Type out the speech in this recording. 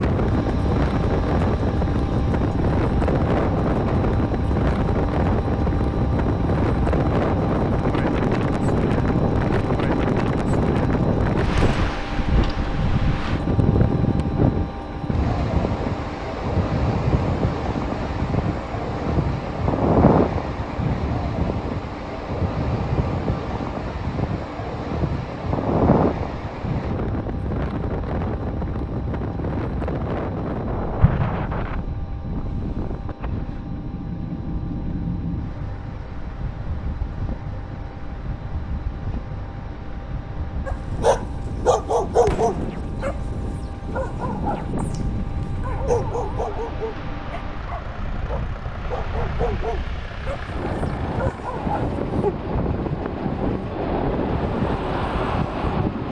(no speech)